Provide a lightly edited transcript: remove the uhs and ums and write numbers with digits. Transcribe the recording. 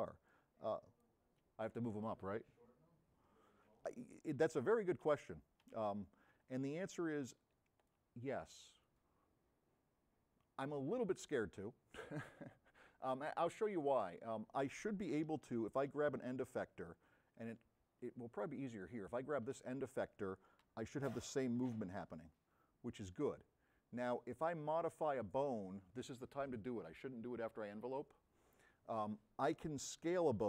I have to move them up, right? That's a very good question. And the answer is yes. I'm a little bit scared too. I'll show you why. I should be able to, if I grab an end effector, and it will probably be easier here. If I grab this end effector, I should have the same movement happening, which is good. Now, if I modify a bone, this is the time to do it. I shouldn't do it after I envelope. I can scale a bone.